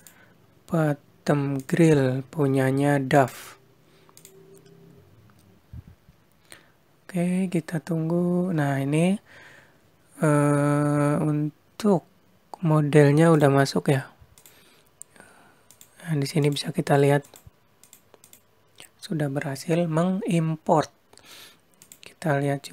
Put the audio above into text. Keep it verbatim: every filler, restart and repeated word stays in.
Patem Grill punyanya Dove. Oke, kita tunggu. Nah, ini uh, untuk modelnya udah masuk ya. Nah, di sini bisa kita lihat sudah berhasil mengimport. Kita lihat